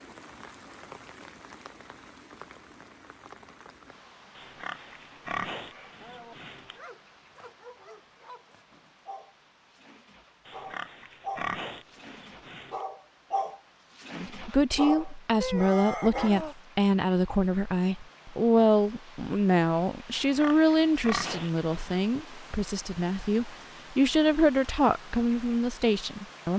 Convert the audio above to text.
Good to you? Asked Marilla, looking at Anne out of the corner of her eye. Well, now, she's a real interesting little thing, persisted Matthew. You should have heard her talk coming from the station.